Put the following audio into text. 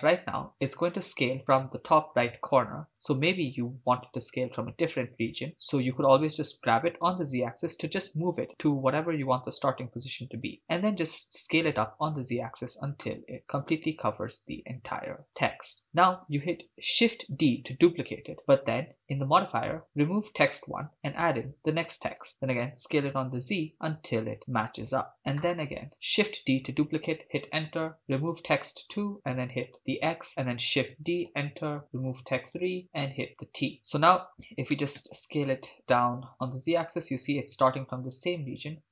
right now it's going to scale from the top right corner. So maybe you wanted to scale from a different region. So you could always just grab it on the z-axis to just move it to whatever you want the starting position to be. And then just scale it up on the z-axis until it completely covers the entire text. Now you hit Shift D to duplicate it, but then in the modifier, remove text 1 and add in the next text. Then again, scale it on the Z until it matches up. And then again, Shift D to duplicate, hit Enter, remove text 2, and then hit the X, and then Shift D, Enter, remove text 3, and hit the T. So now if we just scale it down on the Z-axis, you see it's starting from the same region,